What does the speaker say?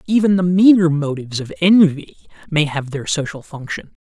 Even the meaner motives of envy may have their social function.